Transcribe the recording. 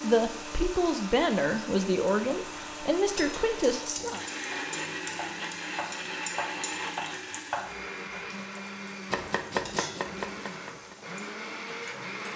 The People's Banner was the organ, and Mr. Quintus Snot.